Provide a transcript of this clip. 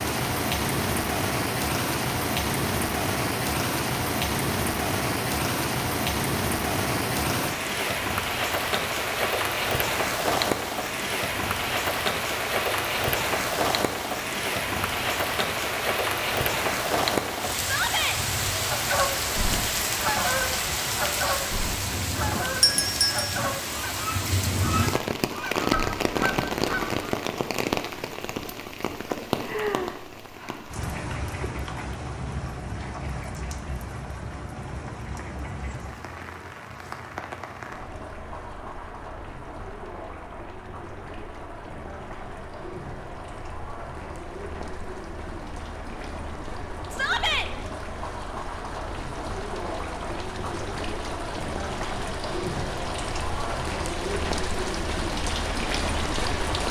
(no speech)